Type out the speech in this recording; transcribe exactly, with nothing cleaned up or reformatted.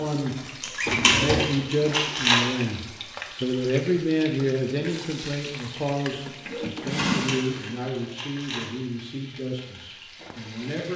one making judgment in the land, so that every man who has any complaint or cause come to me, and I will see that he receive justice. And whenever